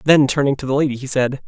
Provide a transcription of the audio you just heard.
Then turning to the lady, he said,